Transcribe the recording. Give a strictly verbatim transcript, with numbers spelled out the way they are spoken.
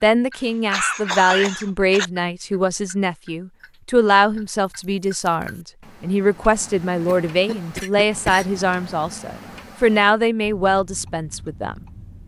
Then the king asked the valiant and brave knight, who was his nephew, to allow himself to be disarmed, and he requested my Lord Yvain to lay aside his arms also, for now they may well dispense with them.